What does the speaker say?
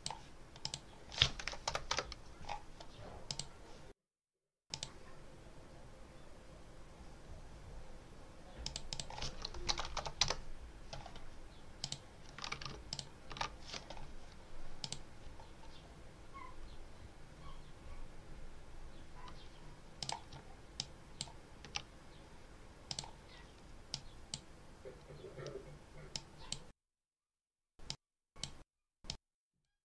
(no speech)